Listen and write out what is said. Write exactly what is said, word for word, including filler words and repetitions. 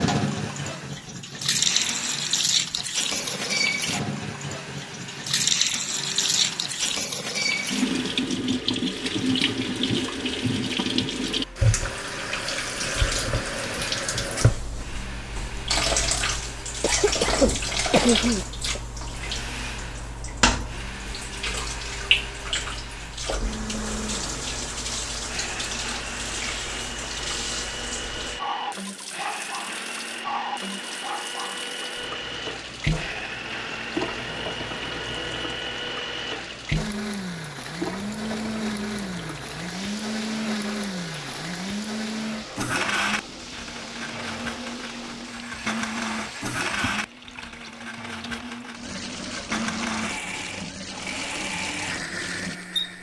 (no speech)